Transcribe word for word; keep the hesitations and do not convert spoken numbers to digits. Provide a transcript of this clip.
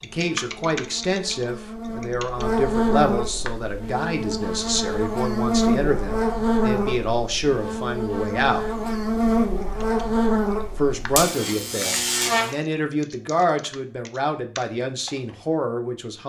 The caves are quite extensive, and they're on different levels, so that a guide is necessary if one wants to enter them and be at all sure of finding a way out. First brunt of the affair. Then interviewed the guards who had been routed by the unseen horror which was